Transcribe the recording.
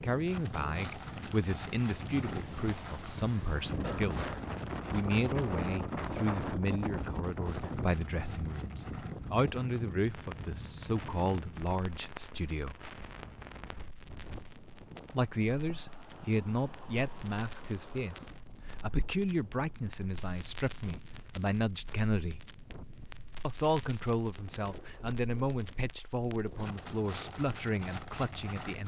Carrying a bag with its indisputable proof of some person's guilt, we made our way through the familiar corridor by the dressing rooms, out under the roof of the so-called large studio. Like the others, he had not yet masked his face. A peculiar brightness in his eyes struck me, and I nudged Kennedy. He lost all control of himself, and in a moment pitched forward upon the floor, spluttering and clutching at the end